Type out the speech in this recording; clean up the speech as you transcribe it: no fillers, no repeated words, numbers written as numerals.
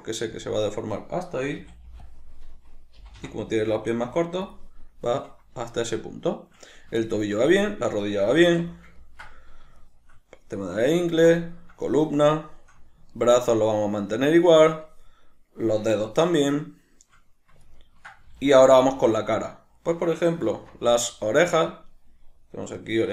que sé que se va a deformar hasta ahí. Y como tiene los pies más cortos, va hasta ese punto. El tobillo va bien, la rodilla va bien. Tema de la ingle, columna, brazos lo vamos a mantener igual. Los dedos también. Y ahora vamos con la cara. Pues por ejemplo, las orejas. Tenemos aquí